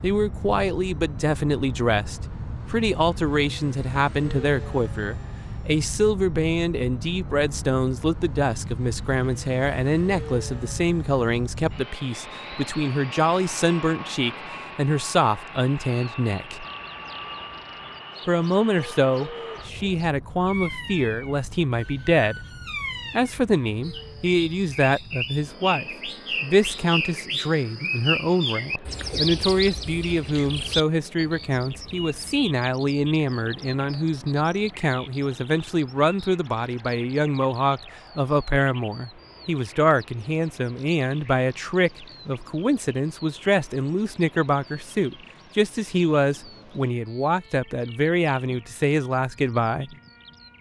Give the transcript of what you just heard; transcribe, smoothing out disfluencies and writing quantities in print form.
They were quietly but definitely dressed. Pretty alterations had happened to their coiffure. A silver band and deep red stones lit the dusk of Miss Grammond's hair, and a necklace of the same colorings kept the peace between her jolly sunburnt cheek and her soft, untanned neck. For a moment or so, she had a qualm of fear lest he might be dead. As for the name, he had used that of his wife, Viscountess Drade, in her own right, a notorious beauty of whom, so history recounts, he was senilely enamored, and on whose naughty account he was eventually run through the body by a young Mohawk of a paramour. He was dark and handsome, and, by a trick of coincidence, was dressed in loose knickerbocker suit, just as he was when he had walked up that very avenue to say his last goodbye.